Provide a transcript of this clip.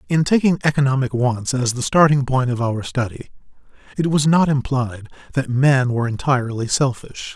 In taking economic wants as the starting point of our study, it was not implied that men were entirely selfish.